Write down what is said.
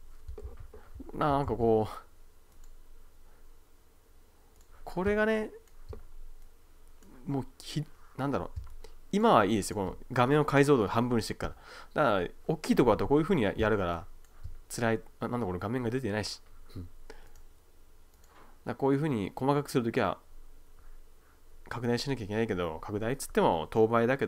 なんかこれがね、もうなんだろう、今はいいですよ、この画面の解像度が半分にしてるから。だから大きいところだとこういう風にやるから辛い。なんだこれ画面が出てないし、だこういう風に細かくするときは拡大しなきゃいけないけど、拡大っつっても等倍だけど